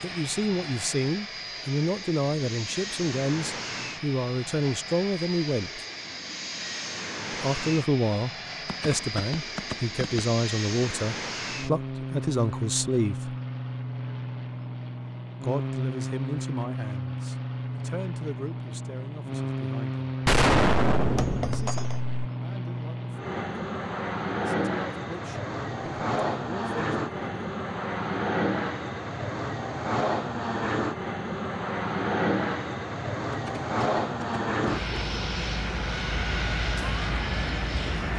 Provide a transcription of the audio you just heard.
But you've seen what you've seen, and you'll not deny that in ships and guns you are returning stronger than we went. After a little while, Esteban, who kept his eyes on the water, plucked at his uncle's sleeve. God delivers him into my hands. He turned to the group of staring officers behind him. The city, abandoned like before. The city after which